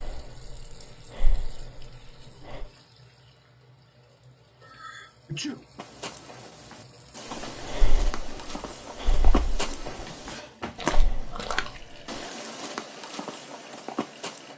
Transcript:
Achoo!